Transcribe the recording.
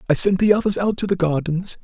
I sent the others out to the gardens,